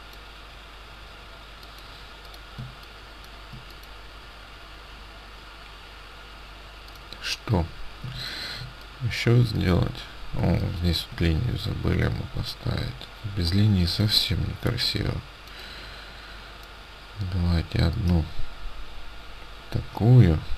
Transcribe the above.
Что еще сделать? О, здесь вот линию забыли мы поставить. Без линии совсем некрасиво. Давайте одну такую